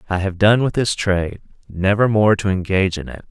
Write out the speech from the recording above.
I have done with this trade, never more to engage in it.